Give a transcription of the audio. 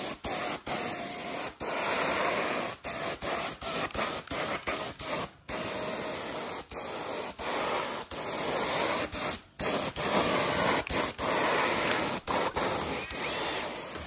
(no speech)